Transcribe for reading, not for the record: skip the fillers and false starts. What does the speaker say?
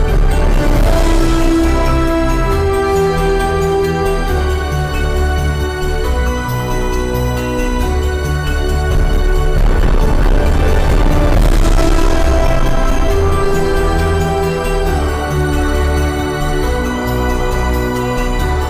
(no speech)